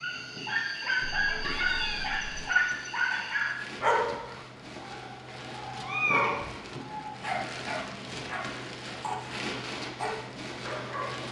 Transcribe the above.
(no speech)